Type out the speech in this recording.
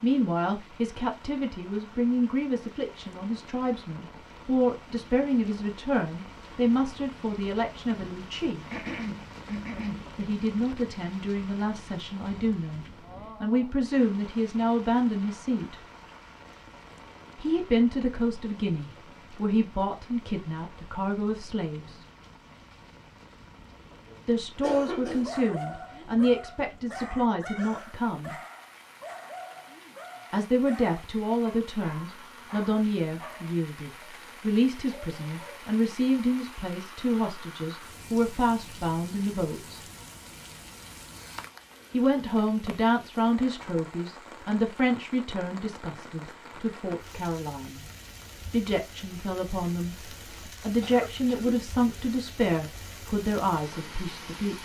Meanwhile his captivity was bringing grievous affliction on his tribesmen, for, despairing of his return, they mustered for the election of a new chief. That he did not attend during the last session I do know, and we presume that he has now abandoned his seat. He had been to the coast of Guinea, where he bought and kidnapped a cargo of slaves. Their stores were consumed, and the expected supplies had not come. As they were deaf to all other terms, Laudonnière yielded, released his prisoner, and received in his place 2 hostages who were fast bound in the boats. He went home to dance round his trophies, and the French returned disgusted to Fort Caroline. Dejection fell upon them, a dejection that would have sunk to despair could their eyes have pierced the deep.